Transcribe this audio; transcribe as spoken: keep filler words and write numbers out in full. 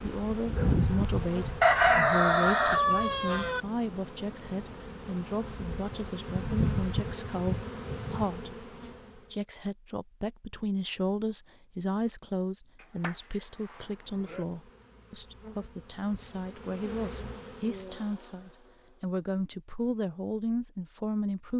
The order was not obeyed. The hare raised his right horn high above Jack's head and dropped the butt of his weapon on Jack's skull, hard. Jack's head dropped back between his shoulders, his eyes closed, and his pistol clicked on the floor, just above the town site where he was, his town site, and were going to pool their holdings and form an improvement